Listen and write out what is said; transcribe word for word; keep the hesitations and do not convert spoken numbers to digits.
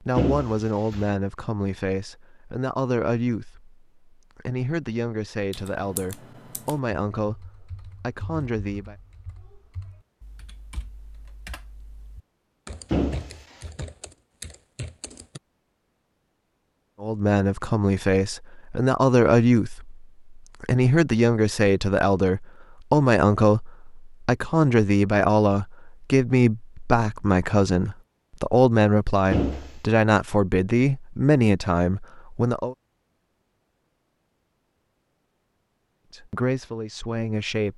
Now one was an old man of comely face, and the other a youth. And he heard the younger say to the elder, "O my uncle, I conjure thee by..." Old man of comely face, and the other a youth. And he heard the younger say to the elder, "O my uncle, I conjure thee by Allah, give me back my cousin." The old man replied, "Did I not forbid thee many a time, when the o gracefully swaying a shape